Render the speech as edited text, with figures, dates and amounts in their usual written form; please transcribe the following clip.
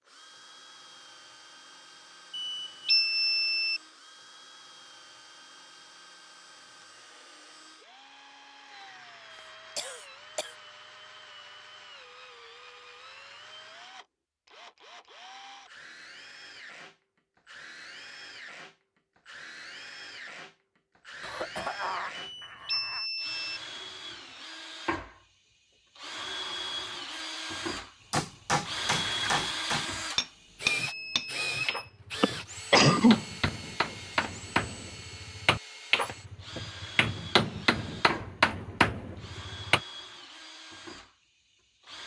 (no speech)